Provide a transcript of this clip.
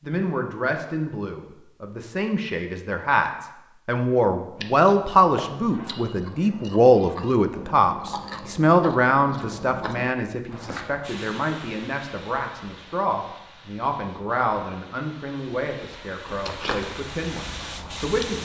The men were dressed in blue, of the same shade as their hats, and wore well-polished boots with a deep roll of blue at the tops. He smelled around the stuffed man as if he suspected there might be a nest of rats in the straw, and he often growled in an unfriendly way at the Scarecrow, placed within one. The wicked